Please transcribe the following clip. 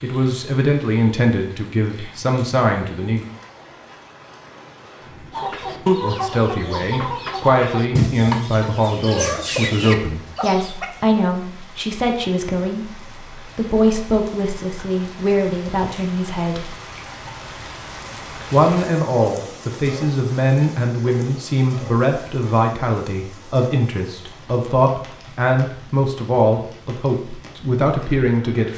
It was evidently intended to give some sign to the Negro. A stealthy way, quietly in by the hall door, which was open. Yes, I know. She said she was going. The boy spoke listlessly, wearily, without turning his head. One and all, the faces of men and women seemed bereft of vitality, of interest, of thought, and, most of all, of hope. Without appearing to get